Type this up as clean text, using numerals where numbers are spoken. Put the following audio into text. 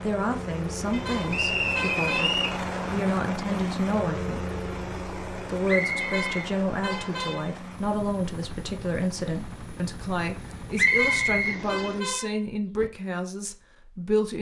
There are things, some things, she faltered, we are not intended to know, I think. The words expressed her general attitude to life, not alone to this particular incident. And Clay is illustrated by what is seen in brick houses built in